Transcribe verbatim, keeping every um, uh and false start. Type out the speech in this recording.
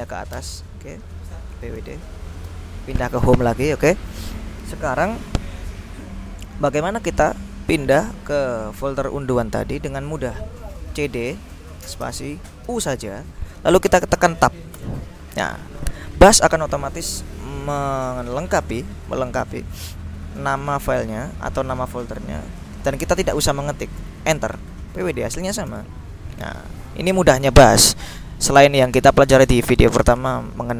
ke atas. Oke, P W D pindah ke home lagi. Oke, sekarang bagaimana kita pindah ke folder unduan tadi dengan mudah? C D spasi U saja, lalu kita tekan tab. Nah, Bash akan otomatis melengkapi melengkapi nama filenya atau nama foldernya, dan kita tidak usah mengetik. Enter, P W D hasilnya sama. Nah, ini mudahnya Bash. Selain yang kita pelajari di video pertama mengenai